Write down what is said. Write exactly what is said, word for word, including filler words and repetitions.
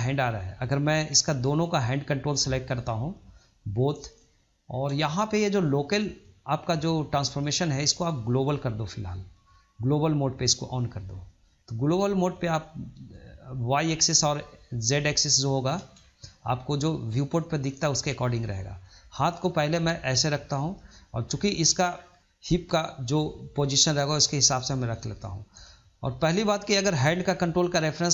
Hand आ रहा है। अगर मैं इसका दोनों का हैंड कंट्रोल सेलेक्ट करता हूँ बोथ, और यहाँ पे ये जो लोकल आपका जो ट्रांसफॉर्मेशन है इसको आप ग्लोबल कर दो, फिलहाल ग्लोबल मोड पे इसको ऑन कर दो। तो ग्लोबल मोड पे आप वाई एक्सिस और जेड एक्सिस जो होगा आपको जो व्यू पोर्ट पर दिखता है उसके अकॉर्डिंग रहेगा। हाथ को पहले मैं ऐसे रखता हूँ, और चूँकि इसका हिप का जो पोजीशन रहेगा उसके हिसाब से मैं रख लेता हूँ। और पहली बात कि अगर हैंड का कंट्रोल का रेफरेंस